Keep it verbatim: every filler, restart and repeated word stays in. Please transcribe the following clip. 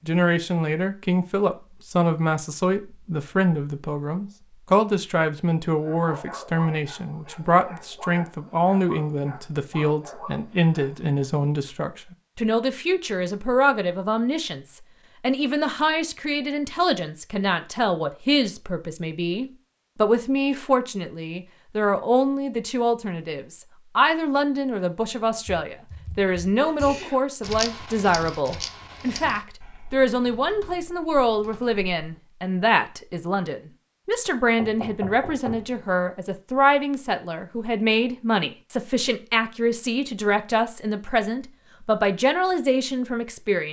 A generation later, King Philip, son of Massasoit, the friend of the Pilgrims, called his tribesmen to a war of extermination which brought the strength of all New England to the field and ended in his own destruction. To know the future is a prerogative of omniscience, and even the highest created intelligence cannot tell what his purpose may be. But with me, fortunately, there are only the two alternatives, either London or the bush of Australia. There is no middle course of life desirable. In fact, there is only one place in the world worth living in, and that is London. Mister Brandon had been represented to her as a thriving settler who had made money, sufficient accuracy to direct us in the present, but by generalization from experience.